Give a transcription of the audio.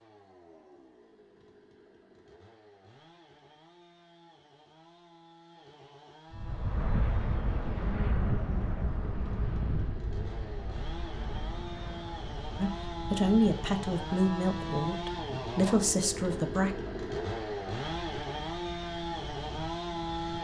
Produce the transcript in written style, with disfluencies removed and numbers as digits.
But only a petal of blue milkwort, little sister of the bracken.